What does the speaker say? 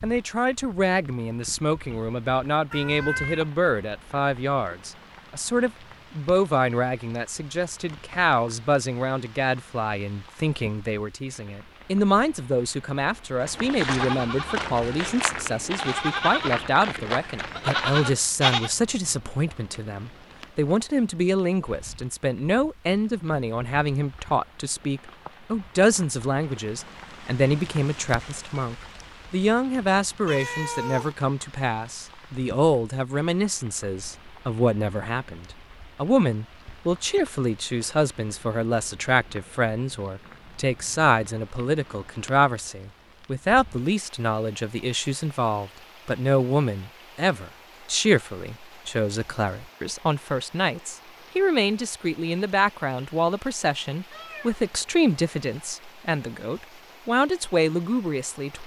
and they tried to rag me in the smoking room about not being able to hit a bird at 5 yards, a sort of bovine ragging that suggested cows buzzing round a gadfly and thinking they were teasing it. In the minds of those who come after us, we may be remembered for qualities and successes which we quite left out of the reckoning. Our eldest son was such a disappointment to them. They wanted him to be a linguist and spent no end of money on having him taught to speak, dozens of languages, and then he became a Trappist monk. The young have aspirations that never come to pass. The old have reminiscences of what never happened. A woman will cheerfully choose husbands for her less attractive friends or take sides in a political controversy without the least knowledge of the issues involved. But no woman ever cheerfully chose a cleric. On first nights, he remained discreetly in the background while the procession, with extreme diffidence, and the goat, wound its way lugubriously